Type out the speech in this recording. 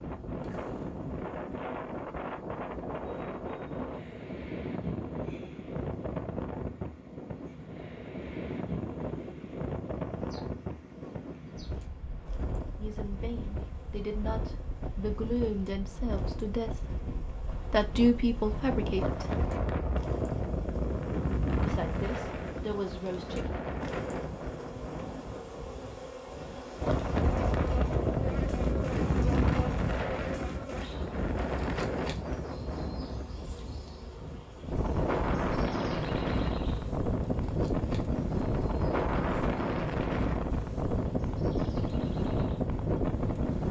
Yes, in vain. They did not begloom themselves to death. That do people fabricated. Besides this, there was roast chicken.